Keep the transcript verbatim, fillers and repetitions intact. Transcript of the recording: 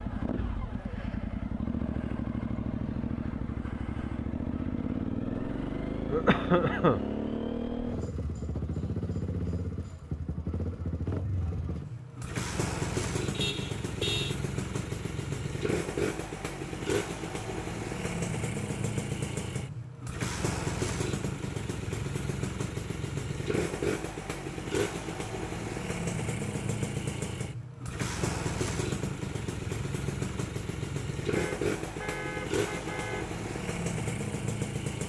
(no speech)